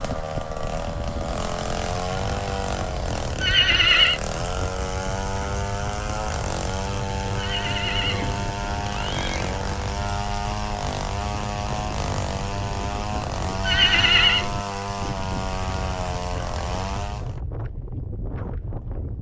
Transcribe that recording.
(no speech)